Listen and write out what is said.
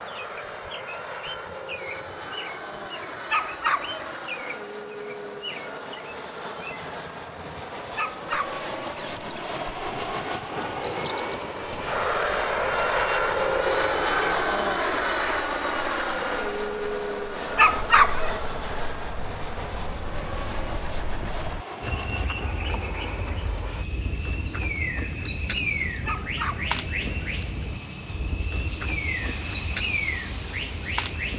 (no speech)